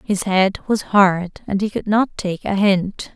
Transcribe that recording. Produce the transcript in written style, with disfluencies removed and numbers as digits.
His head was hard, and he could not take a hint.